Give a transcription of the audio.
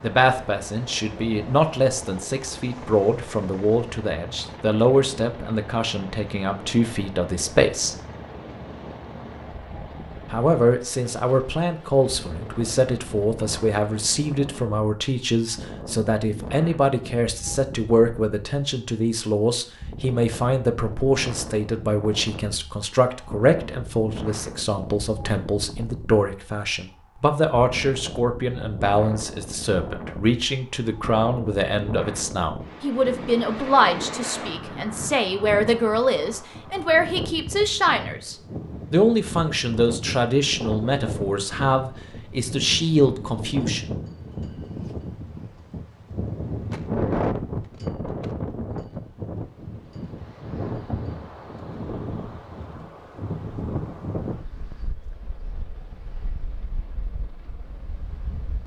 The bath basin should be not less than 6 feet broad from the wall to the edge, the lower step and the cushion taking up 2 feet of this space. However, since our plan calls for it, we set it forth as we have received it from our teachers, so that if anybody cares to set to work with attention to these laws, he may find the proportions stated by which he can construct correct and faultless examples of temples in the Doric fashion. Above the archer, scorpion and balance is the serpent, reaching to the crown with the end of its snout. He would have been obliged to speak and say where the girl is and where he keeps his shiners. The only function those traditional metaphors have is to shield confusion.